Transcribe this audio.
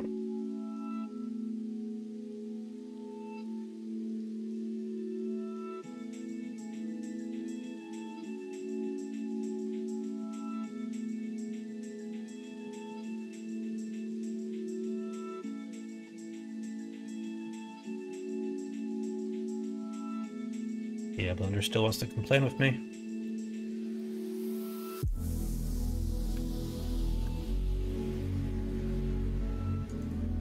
Yeah, Blender still wants to complain with me.